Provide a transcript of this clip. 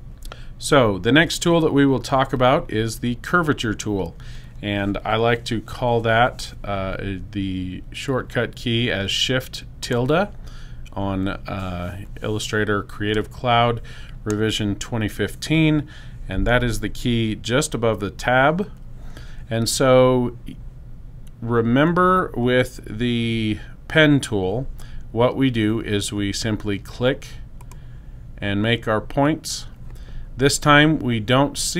So the next tool that we will talk about is the curvature tool, and I like to call that the shortcut key as Shift tilde on Illustrator Creative Cloud revision 2015, and that is the key just above the tab. And so remember, with the pen tool, what we do is we simply click and make our points. This time we don't see